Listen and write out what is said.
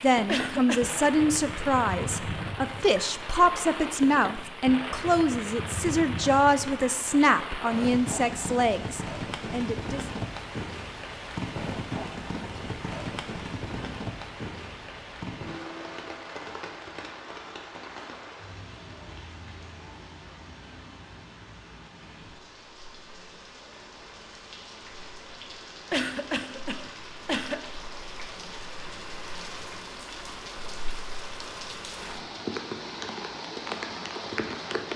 Then comes a sudden surprise. A fish pops up its mouth and closes its scissored jaws with a snap on the insect's legs. And it